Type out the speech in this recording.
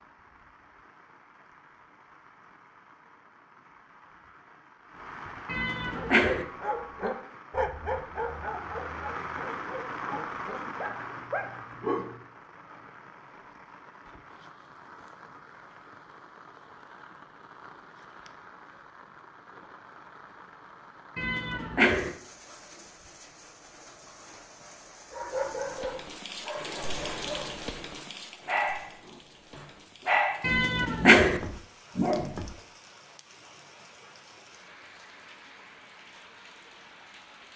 (no speech)